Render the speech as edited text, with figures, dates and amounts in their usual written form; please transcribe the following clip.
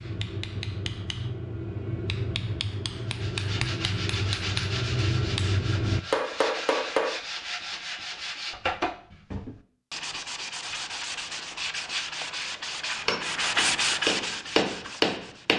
(no speech)